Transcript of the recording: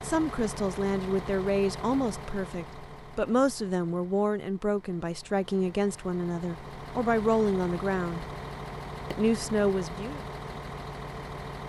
Some crystals landed with their rays almost perfect, but most of them were worn and broken by striking against one another or by rolling on the ground. New snow was beautiful.